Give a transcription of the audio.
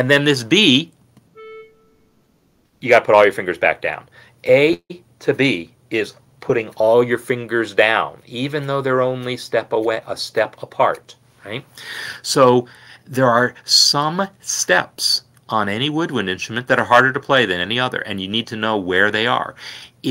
And then this B, you got to put all your fingers back down. A to B is putting all your fingers down, even though they're only a step apart, right? So there are some steps on any woodwind instrument that are harder to play than any other, and you need to know where they are.